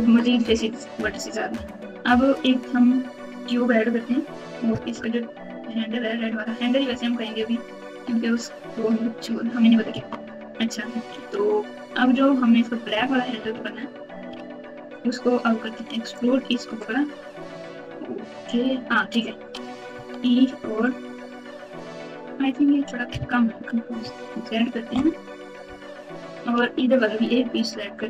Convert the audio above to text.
मजीद vertices आ गए। अब एक हम ट्यूब ऐड करते हैं और इसका जो हैंडल है रेड वाला हैंडल ही वैसे हम कहेंगे अभी क्योंकि उसको हमें नहीं पता क्या। अच्छा तो अब जो हमने इसको ब्लैक वाला हैंडल करना है उसको अब करते हैं एक्सप्लोर, इसको पकड़ा ओके हाँ ठीक है ई और आई थिंक ये थोड़ा कम है कंपोज सेलेक्ट करते हैं और इधर वाला भी एक पीस सेलेक्ट कर